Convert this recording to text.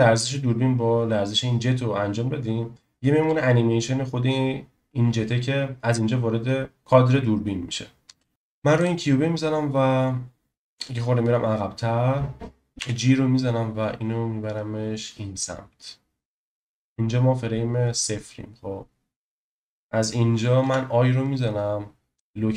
لرزش دوربین با لرزش این جت رو انجام بدیم. یه میمونه انیمیشن خود این جته که از اینجا وارد کادر دوربین میشه. من رو این کیوبه میزنم و یه خورده میرم عقب‌تر، جی رو میزنم و اینو میبرمش این سمت. اینجا ما فریم 0. خب از اینجا من آی رو میزنم،